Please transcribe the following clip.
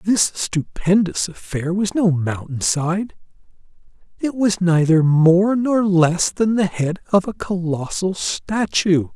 This stupendous affair was no mountainside. It was neither more nor less than the head of a colossal statue.